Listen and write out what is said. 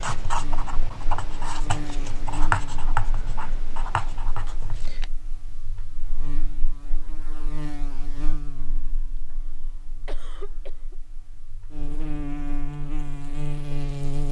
(no speech)